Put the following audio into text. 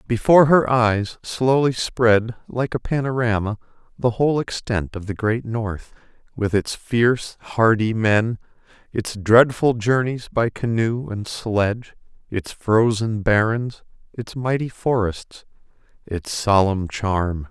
Before her eyes slowly spread, like a panorama, the whole extent of the great North, with its fierce, hardy men, its dreadful journeys by canoe and sledge, its frozen barrens, its mighty forests, its solemn charm.